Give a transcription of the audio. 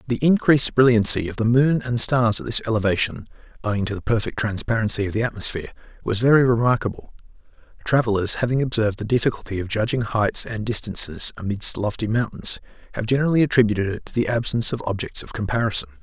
The increased brilliancy of the moon and stars at this elevation, owing to the perfect transparency of the atmosphere, was very remarkable. Travellers, having observed the difficulty of judging heights and distances amidst lofty mountains, have generally attributed it to the absence of objects of comparison.